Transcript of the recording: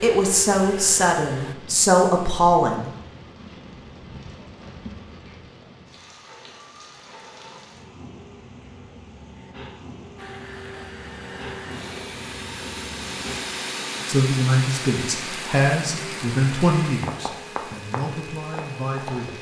It was so sudden, so appalling. So the United States has, within 20 years, been multiplied by 3.